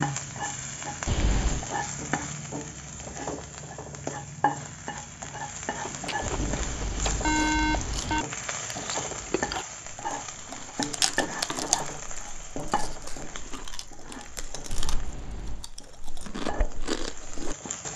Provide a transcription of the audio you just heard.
(no speech)